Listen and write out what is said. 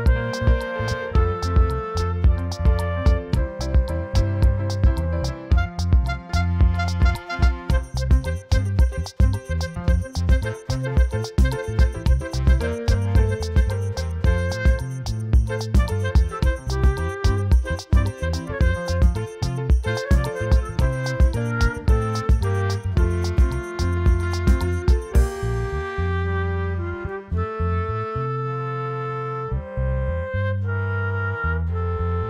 (no speech)